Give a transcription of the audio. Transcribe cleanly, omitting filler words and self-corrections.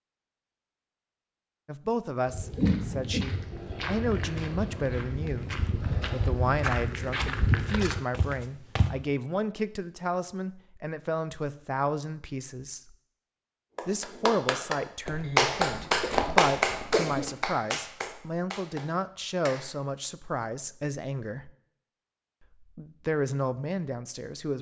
"Of both of us," said she, "I know Jimmy much better than you." With the wine I had drunk it confused my brain. I gave one kick to the talisman, and it fell into 1,000 pieces. This horrible sight turned me faint, but, to my surprise, my uncle did not show so much surprise as anger. "There is an old man downstairs who has